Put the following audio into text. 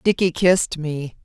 Dickie kissed me.